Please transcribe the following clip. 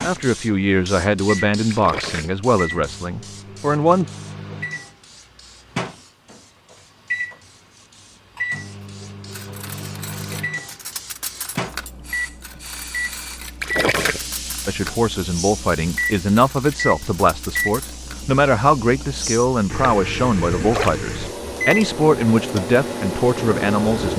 After a few years, I had to abandon boxing as well as wrestling. For in one... horses in bullfighting is enough of itself to blast the sport, no matter how great the skill and prowess shown by the bullfighters. Any sport in which the death and torture of animals is